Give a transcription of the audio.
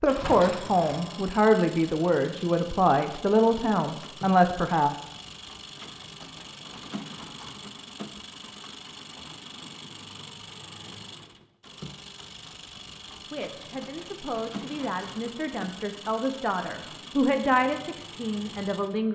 But of course home would hardly be the word you would apply to the little town, unless perhaps which had been supposed to be that of Mr. Dempster's eldest daughter, who had died at 16 and of a lingering